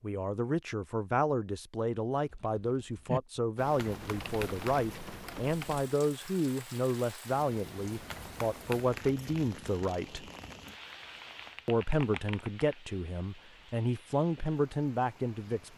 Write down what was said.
We are the richer for valor displayed alike by those who fought so valiantly for the right, and by those who, no less valiantly, fought for what they deemed the right. Or Pemberton could get to him, and he flung Pemberton back into Vicksburg.